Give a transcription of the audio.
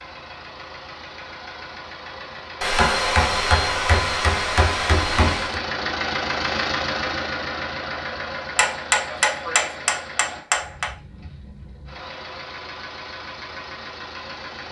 (no speech)